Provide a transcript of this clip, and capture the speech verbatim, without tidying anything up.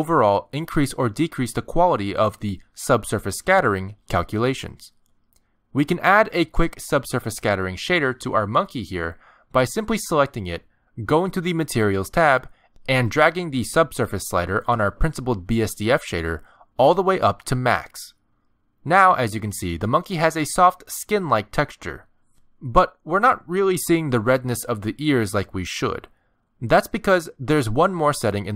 overall increase or decrease the quality of the subsurface scattering calculations. We can add a quick subsurface scattering shader to our monkey here by simply selecting it, going to the Materials tab, and dragging the subsurface slider on our principled B S D F shader all the way up to max. Now, as you can see, the monkey has a soft skin-like texture. But we're not really seeing the redness of the ears like we should. That's because there's one more setting in